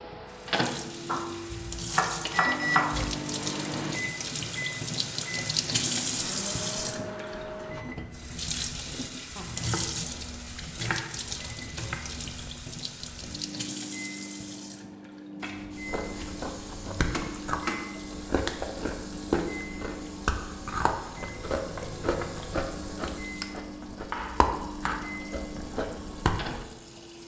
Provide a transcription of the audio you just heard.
(no speech)